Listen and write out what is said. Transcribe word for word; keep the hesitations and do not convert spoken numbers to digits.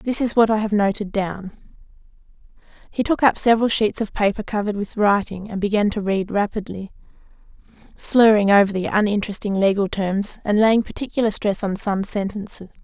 This is what I have noted down." He took up several sheets of paper covered with writing and began to read rapidly, slurring over the uninteresting legal terms and laying particular stress on some sentences.